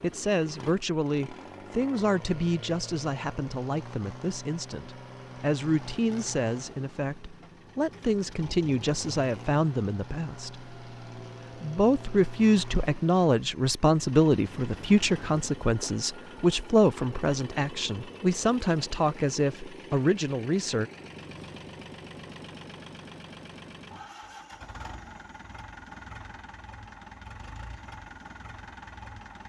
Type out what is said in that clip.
It says, virtually, things are to be just as I happen to like them at this instant. As routine says, in effect, let things continue just as I have found them in the past. Both refuse to acknowledge responsibility for the future consequences which flow from present action. We sometimes talk as if original research